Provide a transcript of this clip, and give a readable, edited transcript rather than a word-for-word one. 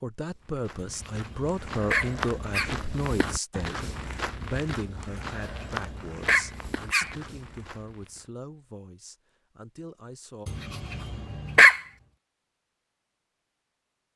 For that purpose, I brought her into a hypnoid state, bending her head backwards and speaking to her with slow voice until I saw